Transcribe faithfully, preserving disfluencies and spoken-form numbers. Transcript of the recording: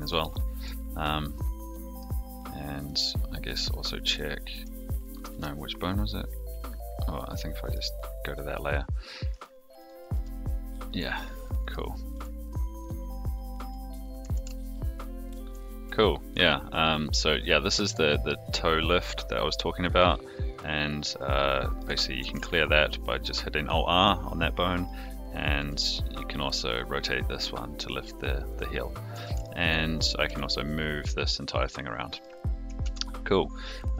as well. Um, and I guess also check, no, which bone was it? Oh, I think if I just go to that layer. Yeah, cool. Cool, yeah. Um, so yeah, this is the, the toe lift that I was talking about. And uh, basically you can clear that by just hitting Alt R on that bone. And you can also rotate this one to lift the, the heel. And I can also move this entire thing around. Cool.